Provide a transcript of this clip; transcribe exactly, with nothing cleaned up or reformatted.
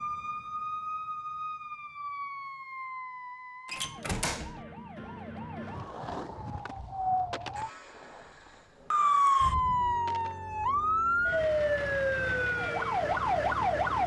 (no speech)